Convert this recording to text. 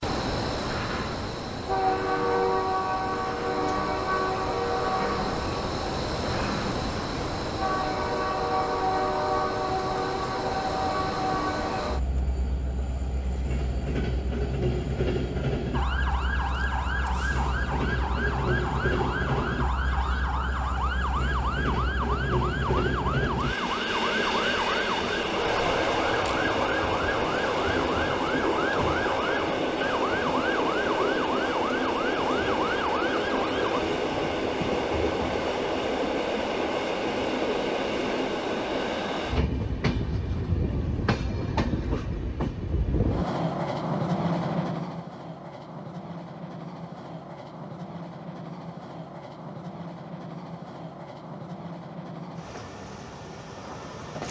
(no speech)